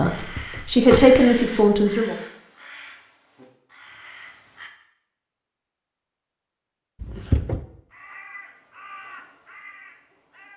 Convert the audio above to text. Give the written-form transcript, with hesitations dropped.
She had taken Mrs. Thornton's remark.